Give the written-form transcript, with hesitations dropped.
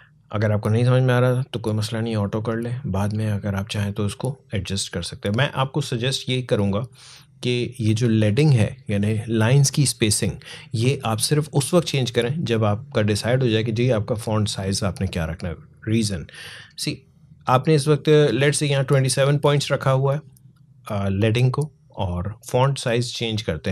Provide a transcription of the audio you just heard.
अगर आपको नहीं समझ में आ रहा तो कोई मसला नहीं, ऑटो कर ले, बाद में अगर आप चाहें तो उसको एडजस्ट कर सकते हैं। मैं आपको सजेस्ट ये करूँगा कि ये जो लेडिंग है यानी लाइंस की स्पेसिंग, ये आप सिर्फ उस वक्त चेंज करें जब आपका डिसाइड हो जाए कि जी आपका फ़ॉन्ट साइज़ आपने क्या रखना है। रीज़न आपने इस वक्त लेट्स से यहाँ 27 पॉइंट्स रखा हुआ है लेडिंग को, और फ़ॉन्ट साइज़ चेंज करते हैं